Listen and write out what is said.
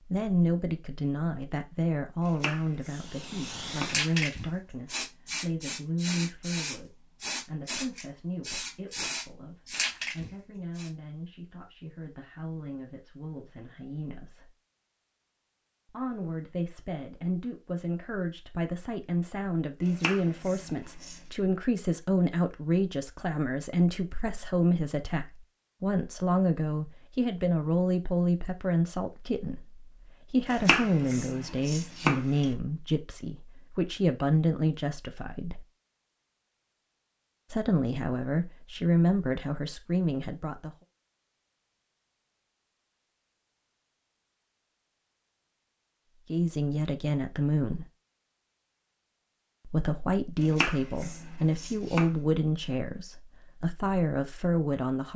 Then nobody could deny that there, all round about the heath, like a ring of darkness, lay the gloomy fir wood, and the Princess knew what it was full of, and every now and then she thought she heard the howling of its wolves and hyenas. Onward they sped, and Duke was encouraged by the sight and sound of these reinforcements to increase his own outrageous clamours and to press home his attack. Once, long ago, he had been a roly-poly pepper-and-salt kitten. He had a home in those days, and a name, Gypsy, which he abundantly justified. Suddenly, however, she remembered how her screaming had brought the whole gazing yet again at the moon. With a white deal table and a few old wooden chairs, a fire of fir wood on the